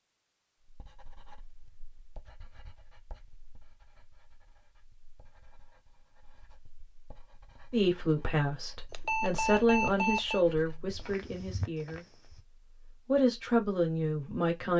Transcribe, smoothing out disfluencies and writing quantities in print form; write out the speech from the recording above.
Bee flew past, and settling on his shoulder whispered in his ear, "What is troubling you, my kind